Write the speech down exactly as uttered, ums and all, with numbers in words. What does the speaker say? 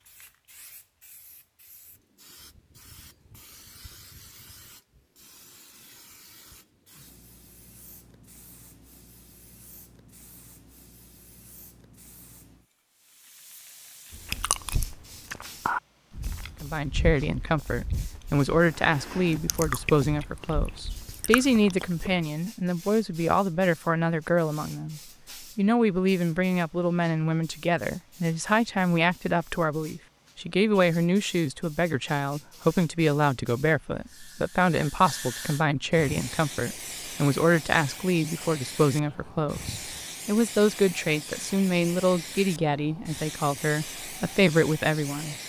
Combined charity and comfort, and was ordered to ask leave before disposing of her clothes. Daisy needs a companion, and the boys would be all the better for another girl among them. You know we believe in bringing up little men and women together, and it is high time we acted up to our belief. She gave away her new shoes to a beggar child, hoping to be allowed to go barefoot, but found it impossible to combine charity and comfort, and was ordered to ask leave before disposing of her clothes. It was those good traits that soon made little Giddy Gaddy, as they called her, a favorite with everyone.